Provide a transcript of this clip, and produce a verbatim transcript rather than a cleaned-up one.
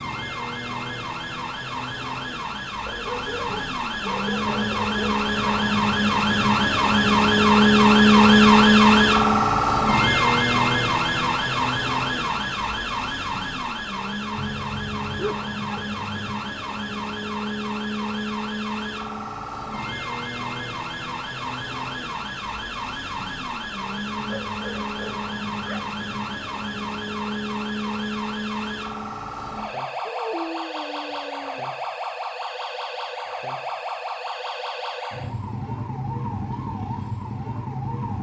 (no speech)